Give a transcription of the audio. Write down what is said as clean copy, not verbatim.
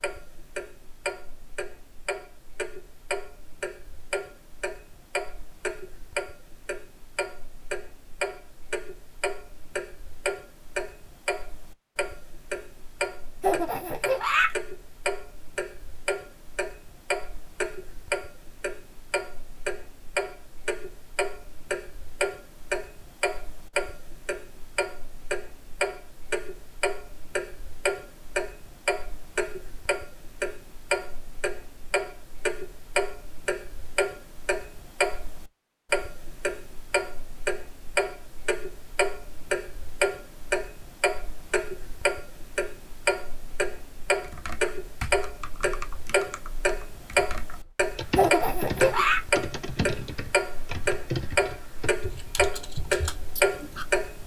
(no speech)